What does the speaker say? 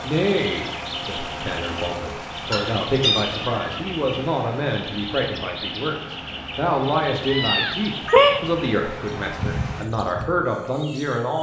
Nay, said Tanner Baldwin, for now taken by surprise. He was not a man to be frightened by these words. Thou liest in thy teeth, of the earth, good master, and not a herd of dun deer in all